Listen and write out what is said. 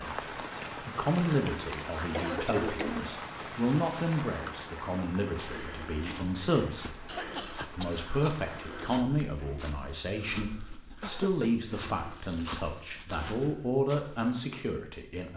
The common liberty of the utopians will not embrace the common liberty to be uncertain. The most perfect economy of organisation still leaves the fact untouched that all order and security in